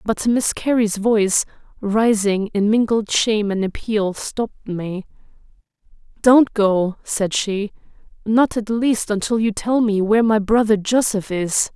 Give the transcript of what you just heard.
but Miss Carey's voice, rising in mingled shame and appeal, stopped me. "Don't go," said she. "Not at least until you tell me where my brother Joseph is."